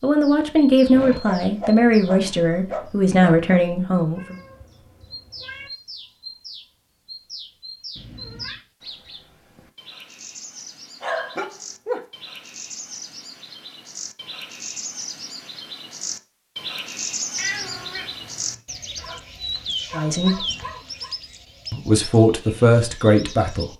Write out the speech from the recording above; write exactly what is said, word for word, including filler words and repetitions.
But when the watchman gave no reply, the merry roisterer, who was now returning home from rising, was fought the first great battle.